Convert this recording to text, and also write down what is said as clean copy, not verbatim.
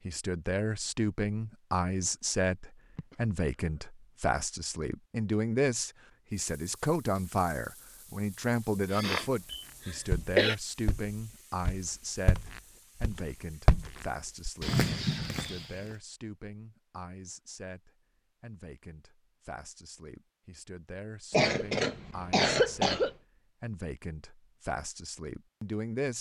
He stood there, stooping, eyes set and vacant, fast asleep. In doing this, he set his coat on fire. When he trampled it underfoot, he stood there, stooping, eyes set and vacant, fast asleep. He stood there, stooping, eyes set and vacant, fast asleep. He stood there, stooping, eyes set and vacant, fast asleep. In doing this,